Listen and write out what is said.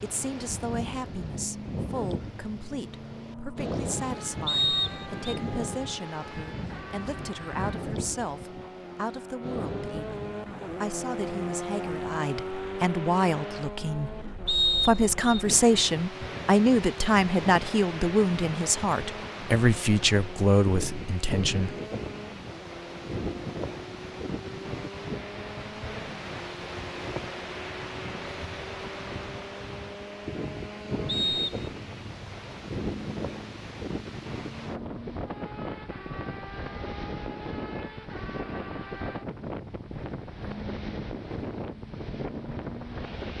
It seemed as though a happiness, full, complete, perfectly satisfying, had taken possession of her and lifted her out of herself, out of the world even. I saw that he was haggard-eyed and wild-looking. From his conversation, I knew that time had not healed the wound in his heart. Every feature glowed with intention.